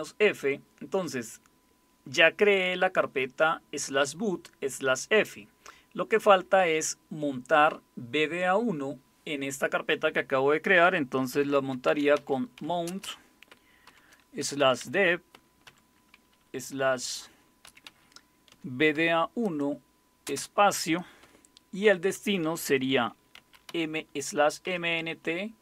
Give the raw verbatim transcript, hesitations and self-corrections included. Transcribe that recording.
F. Entonces ya creé la carpeta slash boot slash F. Lo que falta es montar B D A uno en esta carpeta que acabo de crear. Entonces la montaría con mount slash dev slash B D A uno espacio y el destino sería m slash mnt